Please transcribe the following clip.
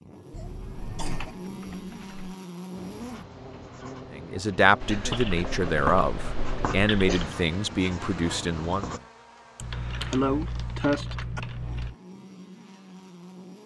is adapted to the nature thereof, animated things being produced in one. Hello, test.